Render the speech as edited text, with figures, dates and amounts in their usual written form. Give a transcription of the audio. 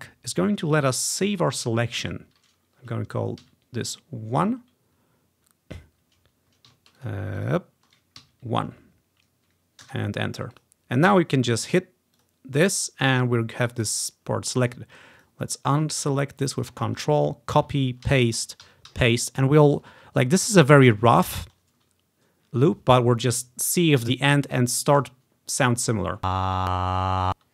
check is going to let us save our selection. I'm going to call this 1. 1. And enter. And now we can just hit this and we'll have this part selected. Let's unselect this with Control, copy, paste, paste, and we'll, like, this is a very rough loop, but we'll just see if the end and start sound similar.